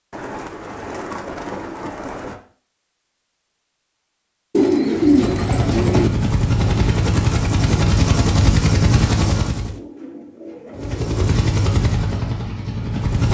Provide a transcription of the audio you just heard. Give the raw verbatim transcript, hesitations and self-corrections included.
(no speech)